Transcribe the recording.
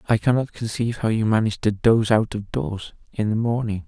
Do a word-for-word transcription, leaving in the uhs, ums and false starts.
I cannot conceive how you manage to doze out of doors in the morning.